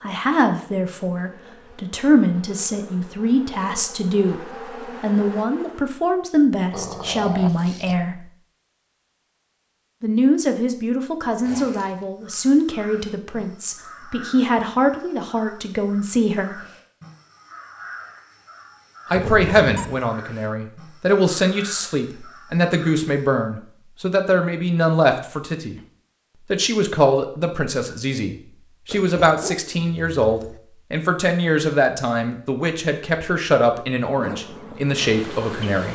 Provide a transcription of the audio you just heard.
I have, therefore, determined to set you 3 tasks to do, and the one that performs them best shall be my heir." The news of his beautiful cousin's arrival was soon carried to the Prince, but he had hardly the heart to go and see her. "I pray Heaven," went on the Canary, "that it will send you to sleep, and that the goose may burn, so that there may be none left for Titty." That she was called the Princess Zizi. She was about 16 years old, and for 10 years of that time the witch had kept her shut up in an orange, in the shape of a canary.